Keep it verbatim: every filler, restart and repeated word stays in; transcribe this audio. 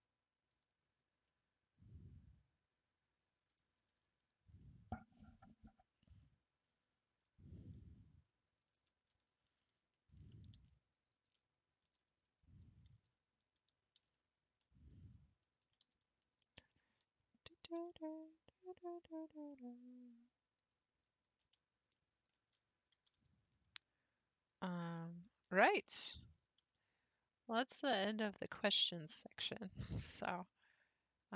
Um, right. Well, that's the end of the questions section. So